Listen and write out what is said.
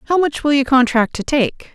How much will you contract to take?